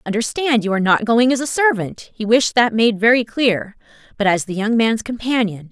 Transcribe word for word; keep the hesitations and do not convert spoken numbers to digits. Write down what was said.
Understand, you are not going as a servant. He wished that made very clear, but as the young man's companion.